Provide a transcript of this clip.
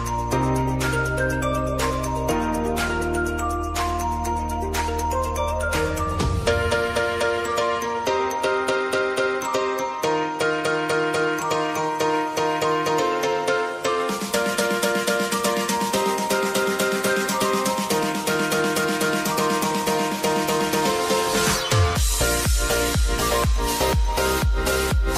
(no speech)